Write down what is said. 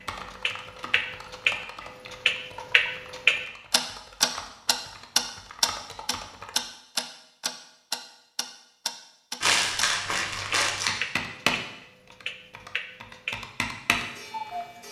(no speech)